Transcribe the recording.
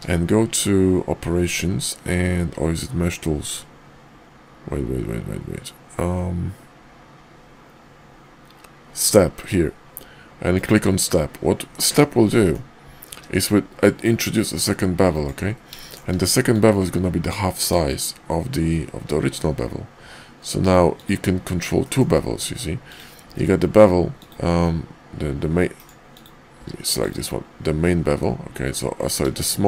and go to operations and, or is it mesh tools? Wait. Step here, and click on step. What step will do is introduce a second bevel, okay? And the second bevel is gonna be the half size of the original bevel. So now you can control two bevels. You see, you got the bevel, the main. Select this one, the main bevel. Okay, so sorry, the small